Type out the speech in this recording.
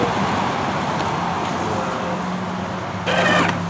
(no speech)